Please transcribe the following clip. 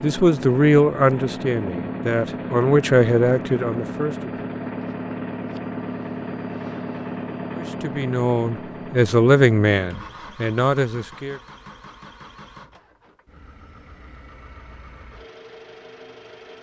This was the real understanding that on which I had acted on the first occasion. I wished to be known as a living man, and not as a scarecrow.